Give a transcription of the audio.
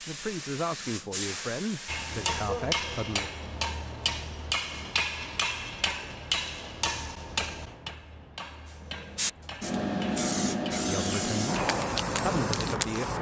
The priest is asking for you, friend, said Karpek suddenly. The other returned. Sudden visit of the